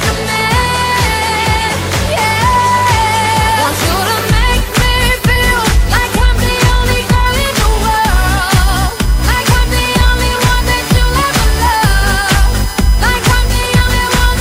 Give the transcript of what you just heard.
(no speech)